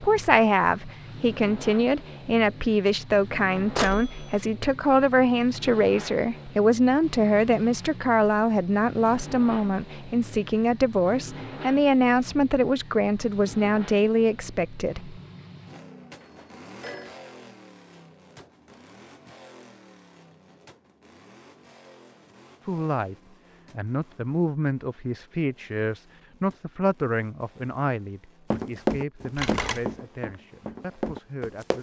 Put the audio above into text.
"Course I have," he continued, in a peevish though kind tone, as he took hold of her hands to raise her. It was known to her that Mr. Carlyle had not lost a moment in seeking a divorce, and the announcement that it was granted was now daily expected. Full light, and not a movement of his features, not the fluttering of an eyelid, could escape the magistrate's attention. That was heard at the